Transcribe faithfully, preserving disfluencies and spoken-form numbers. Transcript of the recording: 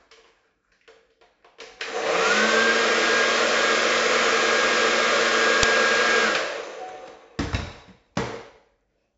(no speech)